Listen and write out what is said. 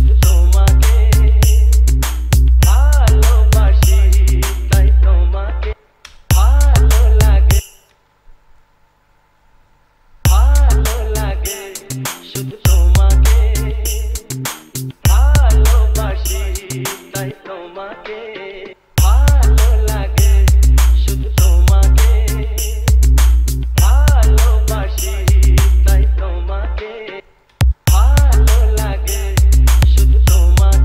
(no speech)